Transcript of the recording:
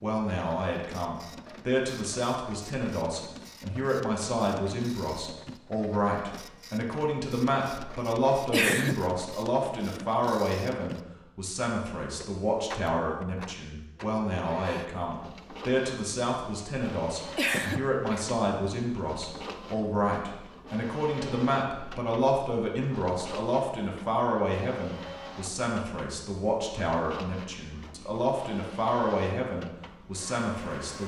Well now, I had come. There to the south was Tenedos, and here at my side was Imbros, all right. And according to the map, but aloft over Imbros, aloft in a faraway heaven, was Samothrace, the watchtower of Neptune. Well now, I had come. There to the south was Tenedos, and here at my side was Imbros, all right. And according to the map, but aloft over Imbros, aloft in a faraway heaven, was Samothrace, the watchtower of Neptune. Aloft in a faraway heaven was Samothrace, the